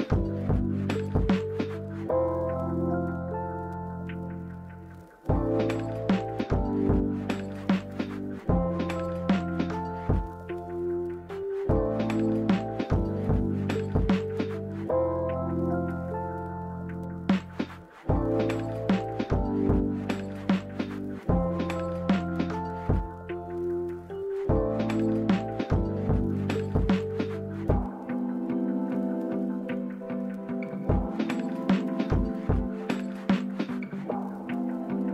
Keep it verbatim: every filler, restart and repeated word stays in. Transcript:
(no speech)